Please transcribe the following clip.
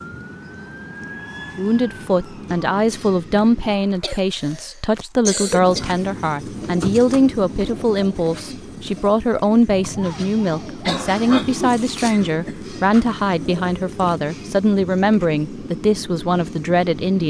Wounded foot and eyes full of dumb pain and patience touched the little girl's tender heart, and yielding to a pitiful impulse, she brought her own basin of new milk and, setting it beside the stranger, ran to hide behind her father, suddenly remembering that this was one of the dreaded Indian